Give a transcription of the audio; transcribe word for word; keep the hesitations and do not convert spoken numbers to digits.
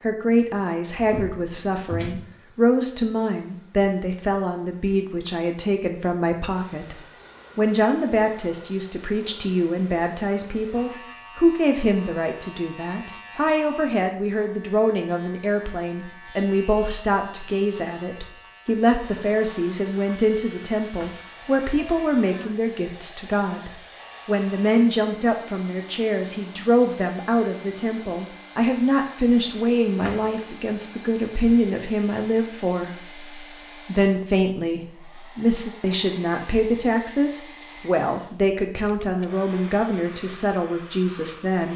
Her great eyes, haggard with suffering, rose to mine, then they fell on the bead which I had taken from my pocket. When John the Baptist used to preach to you and baptize people, who gave him the right to do that? High overhead we heard the droning of an airplane, and we both stopped to gaze at it. He left the Pharisees and went into the temple, where people were making their gifts to God. When the men jumped up from their chairs, he drove them out of the temple. I have not finished weighing my life against the good opinion of him I live for. Then faintly, Miss, they should not pay the taxes? Well, they could count on the Roman governor to settle with Jesus then.